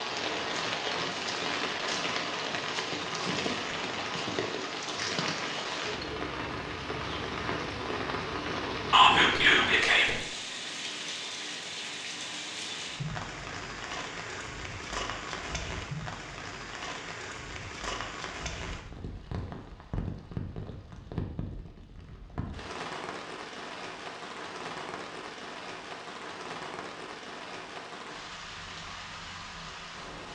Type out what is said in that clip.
(no speech)